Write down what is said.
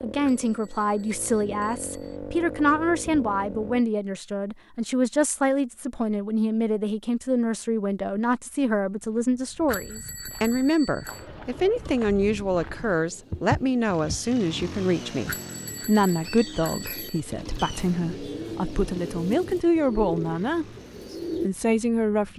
Again, Tink replied, "You silly ass." Peter could not understand why, but Wendy understood, and she was just slightly disappointed when he admitted that he came to the nursery window not to see her, but to listen to stories. And remember, if anything unusual occurs, let me know as soon as you can reach me. Nana, good dog, he said, patting her. I've put a little milk into your bowl, Nana. And seizing her roughly